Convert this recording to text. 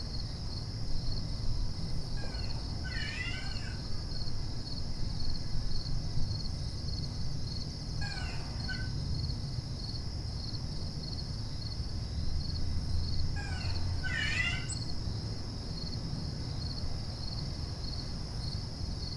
(no speech)